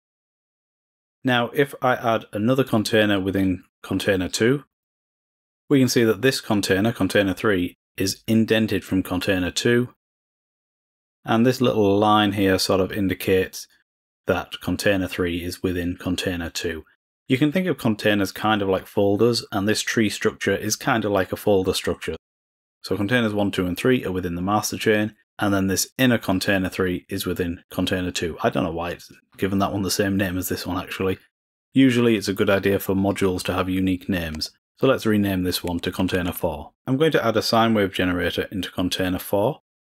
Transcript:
Now, if I add another container within container 2, we can see that this container, container 3, is indented from container 2. And this little line here sort of indicates that container 3 is within container 2. You can think of containers kind of like folders, and this tree structure is kind of like a folder structure. So containers 1, 2, and 3 are within the master chain, and then this inner container 3 is within container 2. I don't know why it's given that one the same name as this one actually. Usually it's a good idea for modules to have unique names. So let's rename this one to container 4. I'm going to add a sine wave generator into container 4.